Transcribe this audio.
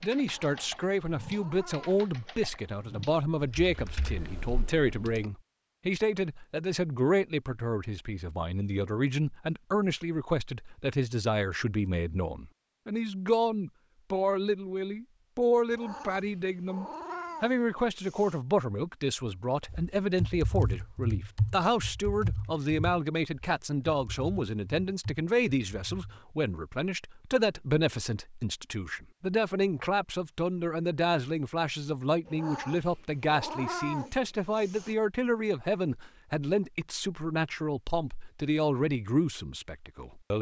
Then he starts scraping a few bits of old biscuit out of the bottom of a Jacob's tin he told Terry to bring. He stated that this had greatly perturbed his peace of mind in the other region, and earnestly requested that his desire should be made known. And he's gone, poor little Willie, poor little Paddy Dignam. Having requested a quart of buttermilk, this was brought, and evidently afforded relief. The house steward of the Amalgamated Cats and Dogs Home was in attendance to convey these vessels, when replenished, to that beneficent institution. The deafening claps of thunder and the dazzling flashes of lightning which lit up the ghastly scene testified that the artillery of heaven had lent its supernatural pomp to the already gruesome spectacle.